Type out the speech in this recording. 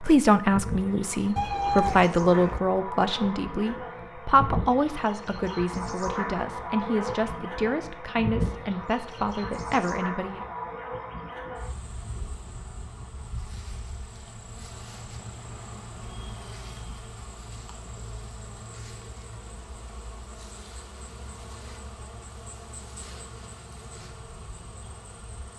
"Please don't ask me, Lucy," replied the little girl, blushing deeply. "Papa always has a good reason for what he does, and he is just the dearest, kindest, and best father that ever anybody had."